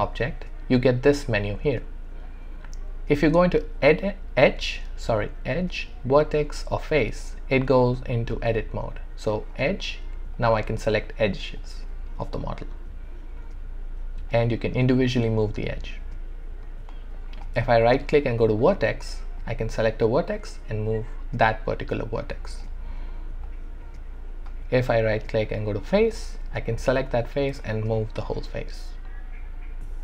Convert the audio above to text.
object, you get this menu here. If you're going to edge, vertex or face, it goes into edit mode. So edge, now I can select edges of the model, and you can individually move the edge. If I right click and go to vertex, I can select a vertex and move that particular vertex. If I right click and go to face, I can select that face and move the whole face.